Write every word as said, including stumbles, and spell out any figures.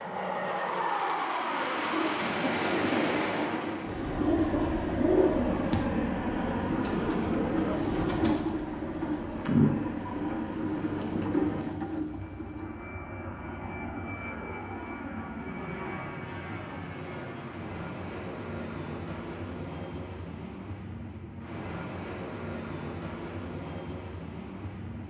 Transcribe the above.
(no speech)